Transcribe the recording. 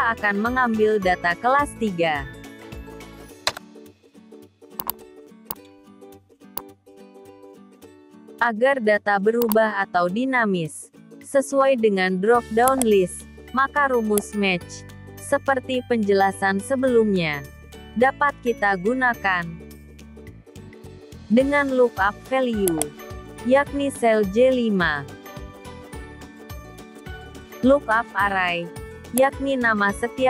akan mengambil data kelas 3. Agar data berubah atau dinamis sesuai dengan drop-down list, maka rumus match seperti penjelasan sebelumnya dapat kita gunakan dengan lookup value, yakni sel J5, lookup array, yakni nama setiap